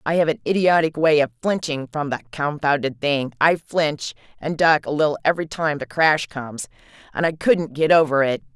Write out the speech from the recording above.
I have an idiotic way of flinching from that confounded thing. I flinch and duck a little every time the crash comes, and I couldn't get over it.